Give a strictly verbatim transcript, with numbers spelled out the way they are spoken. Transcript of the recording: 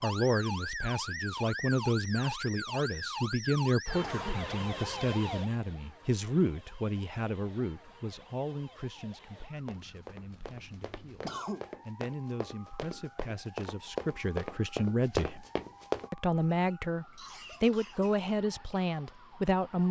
Our Lord in this passage is like one of those masterly artists who begin their portrait painting with the study of anatomy. His root, what he had of a root, was all in Christian's companionship and impassioned appeal, and then in those impressive passages of Scripture that Christian read to him. On the Magter, they would go ahead as planned, without a